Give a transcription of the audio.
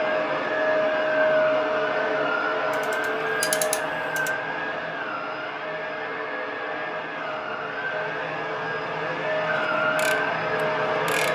(no speech)